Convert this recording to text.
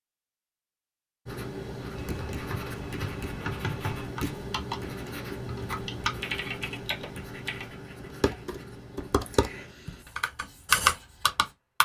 (no speech)